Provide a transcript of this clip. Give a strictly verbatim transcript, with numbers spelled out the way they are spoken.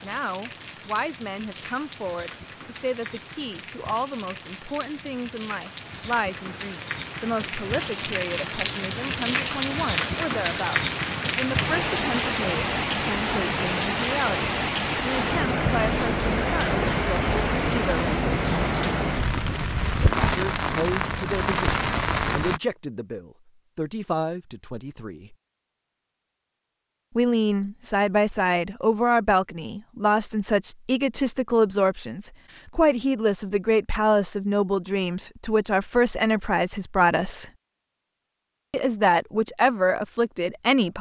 Now, wise men have come forward to say that the key to all the most important things in life lies in dreams. The most prolific period of pessimism comes at twenty-one, or thereabouts, when the first attempt is made to translate dreams into reality, an attempt by a person not always skillful in either language. The matter opposed to their position and rejected the bill, thirty-five to twenty-three. We lean, side by side, over our balcony, lost in such egotistical absorptions, quite heedless of the great palace of noble dreams to which our first enterprise has brought us. It is that which ever afflicted any